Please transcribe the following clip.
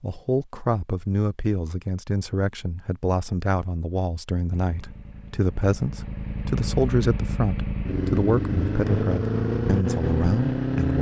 A whole crop of new appeals against insurrection had blossomed out on the walls during the night. To the peasants, to the soldiers at the front, to the workmen of Petrograd, and all around and